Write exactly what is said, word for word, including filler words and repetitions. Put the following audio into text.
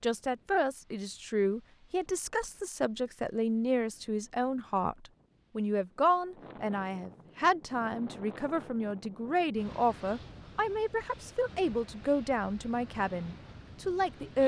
Just at first, it is true, he had discussed the subjects that lay nearest to his own heart. When you have gone, and I have had time to recover from your degrading offer, I may perhaps feel able to go down to my cabin, to light the